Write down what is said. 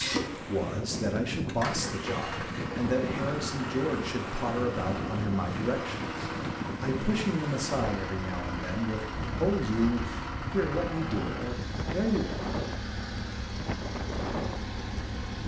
was that I should boss the job, and that Harris and George should potter about under my directions. I pushing them aside every now and then with, "Oh, you, here, let me do it," or "There you are."